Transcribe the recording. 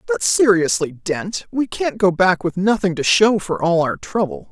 But seriously, Dent, we can't go back with nothing to show for all our trouble.